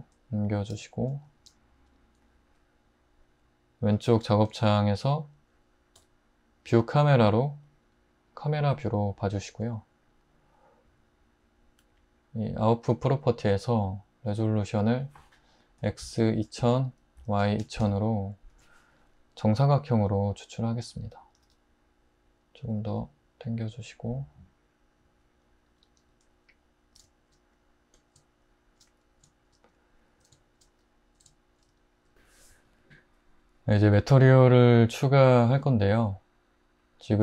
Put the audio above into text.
옮겨주시고 왼쪽 작업창에서 뷰 카메라로 카메라 뷰로 봐주시고요. 이 아웃풋 프로퍼티에서 레졸루션을 X2000, Y2000으로 정사각형으로 추출하겠습니다. 조금 더 당겨주시고 이제 매터리얼을 추가할 건데요.